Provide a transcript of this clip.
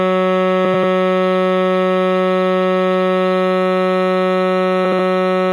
(no speech)